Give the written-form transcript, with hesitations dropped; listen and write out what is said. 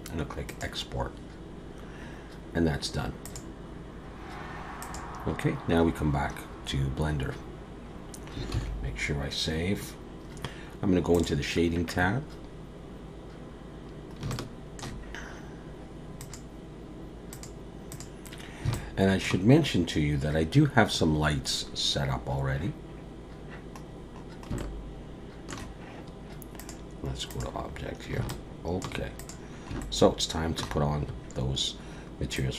I'm going to click export, and that's done. Okay, now we come back to Blender. Make sure I save. I'm going to go into the shading tab. And I should mention to you that I do have some lights set up already. Let's go to object here. Okay, so it's time to put on those materials.